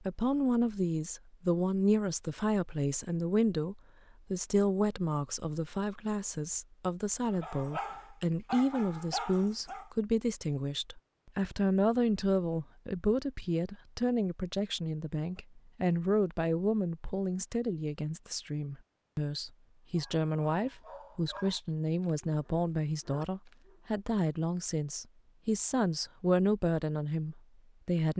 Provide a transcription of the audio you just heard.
Upon one of these, the one nearest the fireplace and the window, the still wet marks of the 5 glasses, of the salad bowl, and even of the spoons could be distinguished. After another interval, a boat appeared, turning a projection in the bank, and rowed by a woman pulling steadily against the stream. His German wife, whose Christian name was now borne by his daughter, had died long since. His sons were no burden on him. They had